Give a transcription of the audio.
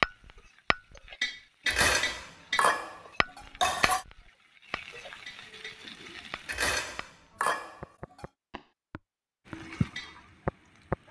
(no speech)